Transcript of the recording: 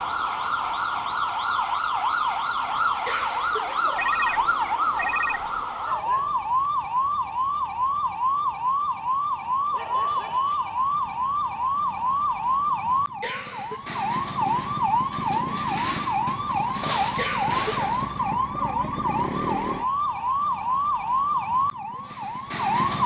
(no speech)